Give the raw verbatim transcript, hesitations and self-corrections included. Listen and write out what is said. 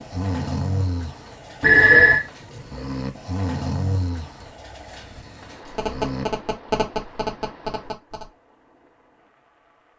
(no speech)